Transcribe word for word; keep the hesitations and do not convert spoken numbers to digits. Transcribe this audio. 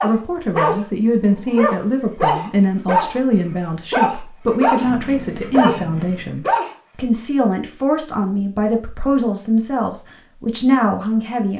A reporter wrote us that you had been seen at Liverpool in an Australian-bound ship, but we could not trace it to any foundation. Concealment forced on me by the proposals themselves, which now hung heavy